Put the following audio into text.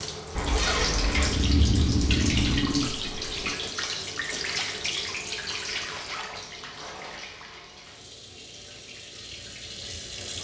(no speech)